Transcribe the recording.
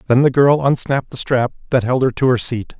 Then the girl unsnapped the strap that held her to her seat.